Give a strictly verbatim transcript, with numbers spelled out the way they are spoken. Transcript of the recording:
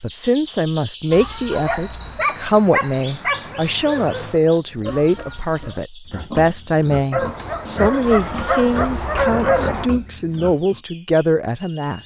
But since I must make the effort, come what may, I shall not fail to relate a part of it, as best I may. So many kings, counts, dukes, and nobles together at a mass.